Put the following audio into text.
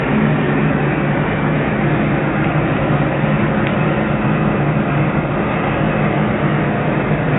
(no speech)